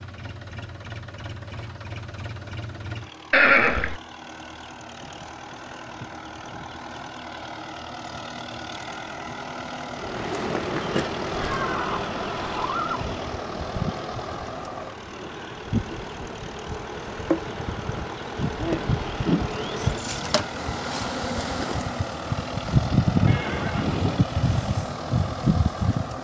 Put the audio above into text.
(no speech)